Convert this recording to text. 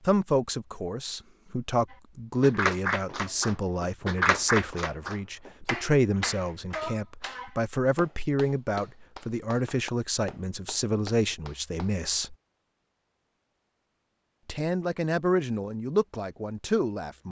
Some folks, of course, who talk glibly about the simple life when it is safely out of reach, betray themselves in camp by forever peering about for the artificial excitements of civilization which they miss. "Tanned like an aboriginal, and you look like one, too," laughed